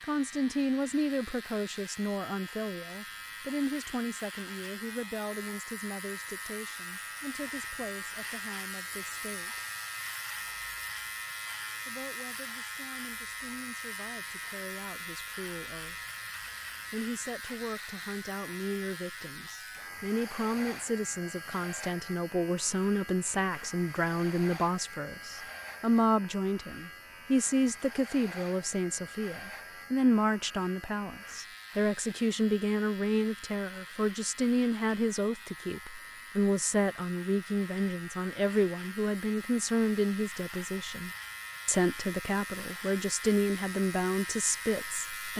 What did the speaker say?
Constantine was neither precocious nor unfilial, but in his 22nd year he rebelled against his mother's dictation and took his place at the helm of this state. The boat weathered the storm, and Justinian survived to carry out his cruel oath. When he set to work to hunt out meaner victims, many prominent citizens of Constantinople were sewn up in sacks and drowned in the Bosphorus. A mob joined him. He seized the cathedral of St. Sophia, and then marched on the palace. Their execution began a reign of terror, for Justinian had his oath to keep, and was set on wreaking vengeance on everyone who had been concerned in his deposition. Sent to the capital, where Justinian had them bound to spits